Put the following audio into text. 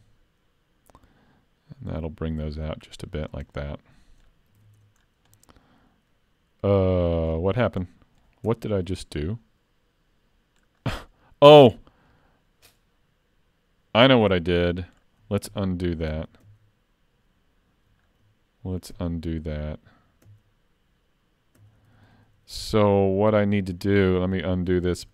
And that'll bring those out just a bit like that. What happened? What did I just do? Oh! I know what I did. Let's undo that. Let's undo that. So what I need to do, let me undo this